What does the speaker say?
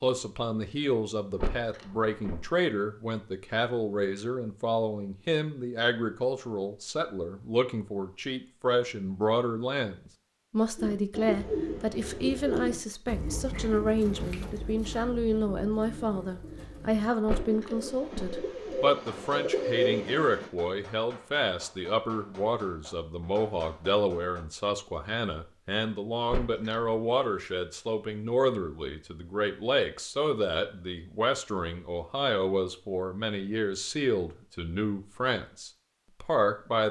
Close upon the heels of the path-breaking trader went the cattle raiser, and following him the agricultural settler, looking for cheap, fresh, and broader lands. Must I declare that if even I suspect such an arrangement between Chanlouineau and my father, I have not been consulted. But the French-hating Iroquois held fast the upper waters of the Mohawk, Delaware, and Susquehanna, and the long but narrow watershed sloping northerly to the Great Lakes, so that the westering Ohio was for many years sealed to New France. Park, by